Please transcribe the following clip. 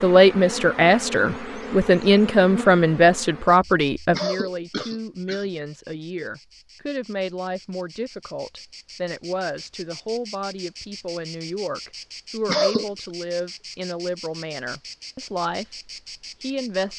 The late Mr. Astor, with an income from invested property of nearly $2 million a year, could have made life more difficult than it was to the whole body of people in New York who were able to live in a liberal manner. In his life, he invested